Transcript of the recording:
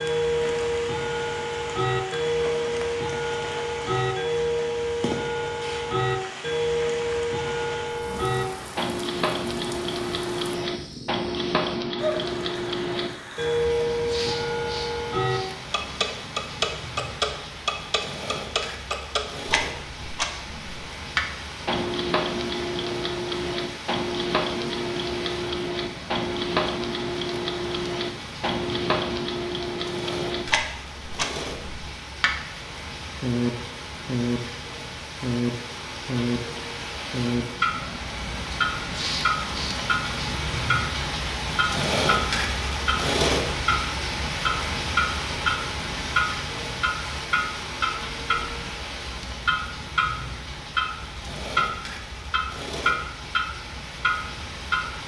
(no speech)